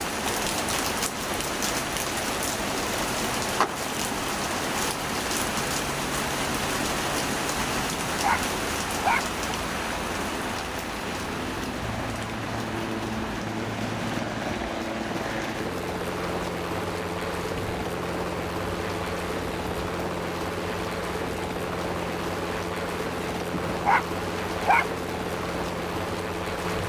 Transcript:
(no speech)